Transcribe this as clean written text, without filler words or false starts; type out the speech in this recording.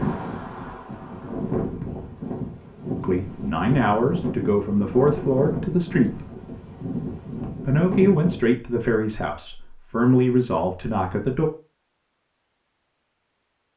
Wait 9 hours to go from the 4th floor to the street. Pinocchio went straight to the fairy's house, firmly resolved to knock at the door.